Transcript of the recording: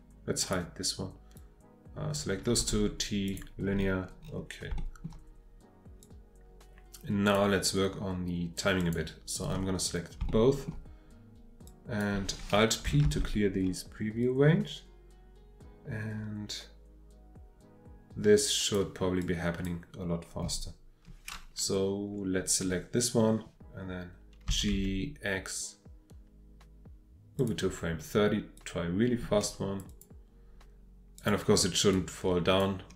Let's hide this one. Select those two, T, linear, okay. And now let's work on the timing a bit. So I'm going to select both and Alt-P to clear these preview range. And this should probably be happening a lot faster. So let's select this one and then GX, move it to frame 30, try a really fast one. And of course it shouldn't fall down